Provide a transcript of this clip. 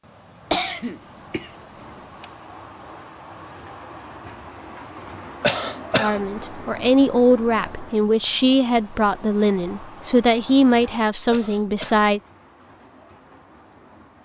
garment or any old wrap in which she had brought the linen, so that he might have something beside